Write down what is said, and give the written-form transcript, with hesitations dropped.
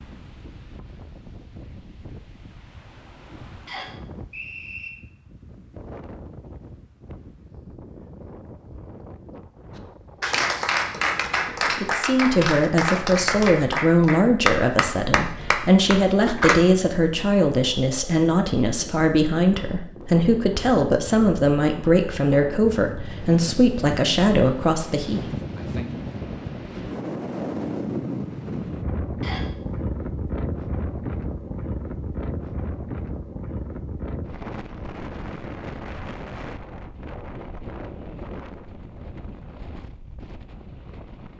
It seemed to her as if her soul had grown larger of a sudden, and she had left the days of her childishness and naughtiness far behind her. And who could tell but some of them might break from their covert and sweep like a shadow across the heath?